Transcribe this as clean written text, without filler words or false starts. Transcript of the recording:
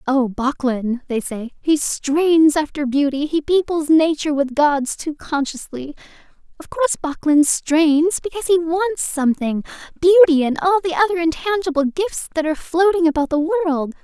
"Oh, Bachlan," they say, "he strains after beauty, he peoples nature with gods too consciously." Of course Bachlan strains because he wants something, beauty and all the other intangible gifts that are floating about the world.